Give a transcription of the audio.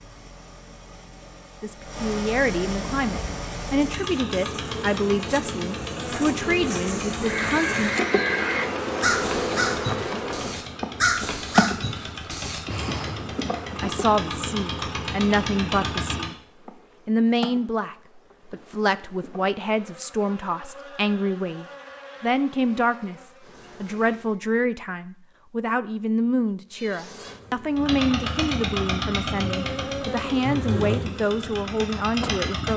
this peculiarity in the climate, and attributed it, I believe justly, to a trade wind which was constantly I saw the sea, and nothing but the sea, in the main black, but flecked with white heads of storm-tossed, angry wave. Then came darkness, a dreadful dreary time, without even the moon to cheer us. Nothing remained to hinder the balloon from ascending, but the hands and weight of those who were holding on to it with both.